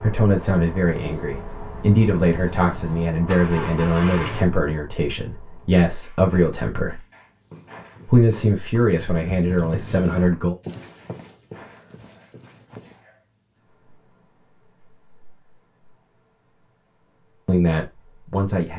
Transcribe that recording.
Her tone had sounded very angry. Indeed, of late her talks with me had invariably ended on a note of temper and irritation. Yes, of real temper. Helena seemed furious when I handed her only 700 gold. That once I had